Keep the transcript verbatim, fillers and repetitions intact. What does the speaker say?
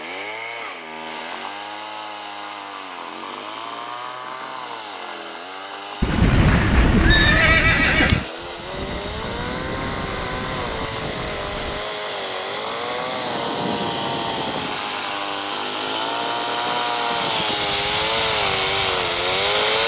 (no speech)